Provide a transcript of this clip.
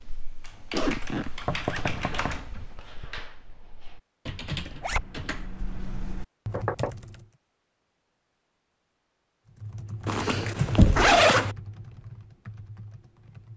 (no speech)